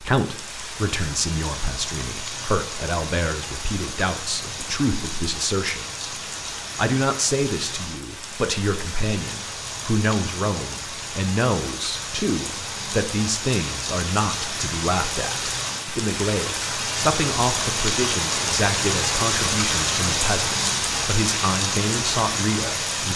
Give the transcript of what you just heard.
Count, returned Signor Pastrini, hurt at Albert's repeated doubts of the truth of his assertions. I do not say this to you, but to your companion, who knows Rome, and knows, too, that these things are not to be laughed at. In the glade, supping off the provisions exacted as contributions from the peasants, but his eye vainly sought Rita, and